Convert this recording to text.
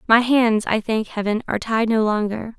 My hands, I thank heaven, are tied no longer.